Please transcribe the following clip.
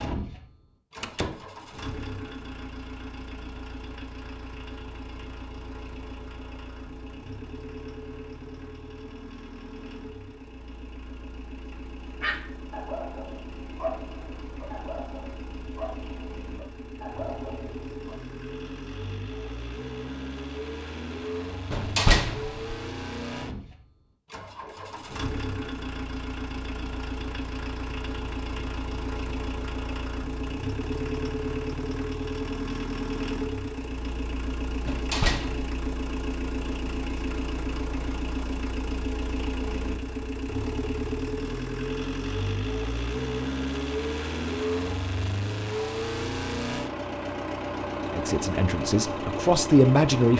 Exits and entrances across the imaginary